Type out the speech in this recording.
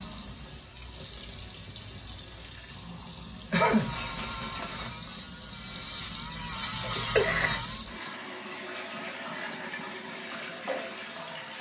(no speech)